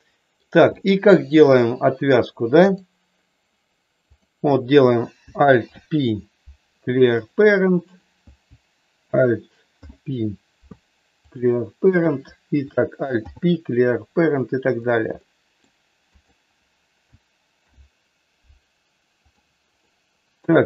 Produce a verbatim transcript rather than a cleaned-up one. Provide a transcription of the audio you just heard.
Так, и как делаем отвязку, да? Вот делаем Alt-P Clear Parent, Alt-P Clear Parent, и так Alt-P Clear Parent и так далее.